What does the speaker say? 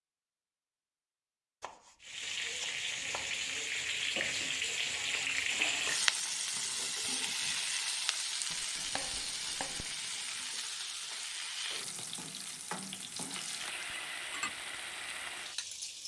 (no speech)